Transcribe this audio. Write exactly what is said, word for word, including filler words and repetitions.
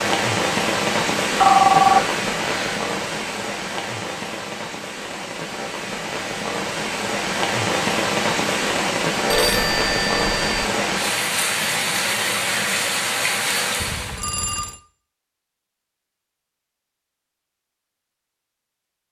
(no speech)